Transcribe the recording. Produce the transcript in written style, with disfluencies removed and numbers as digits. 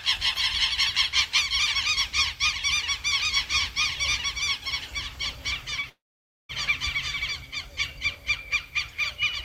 (no speech)